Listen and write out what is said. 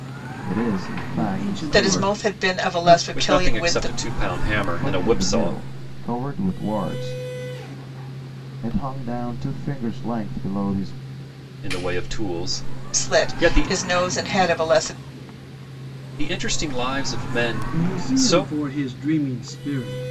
It is, in fact. That his mouth had been of a less reptilian width than... except a 2-pound hammer and a whipsaw. Covered with warts. It hung down 2 fingers' length below his... in the way of tools. Slit. His nose and head of a less... The interesting lives of men, so for his dreaming spirit.